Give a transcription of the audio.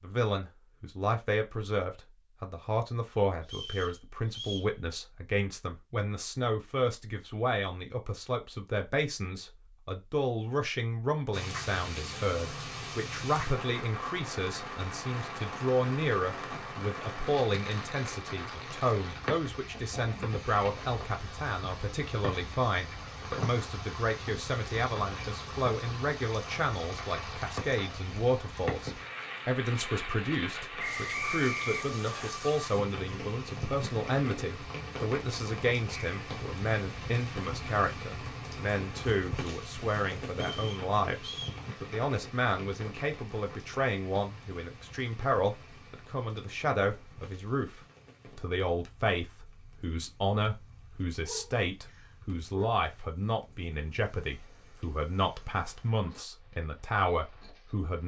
The villain, whose life they had preserved, had the heart and the forehead to appear as the principal witness against them. When the snow first gives way on the upper slopes of their basins, a dull, rushing, rumbling sound is heard, which rapidly increases and seems to draw nearer with appalling intensity of tone. Those which descend from the brow of El Capitan are particularly fine, but most of the great Yosemite avalanches flow in regular channels like cascades and waterfalls. Evidence was produced which proved that Goodenough was also under the influence of personal enmity. The witnesses against him were men of infamous character, men too who were swearing for their own lives. But the honest man was incapable of betraying one who in extreme peril had come under the shadow of his roof. To the old faith, whose honor, whose estate, whose life had not been in jeopardy, who had not passed months in the Tower, who had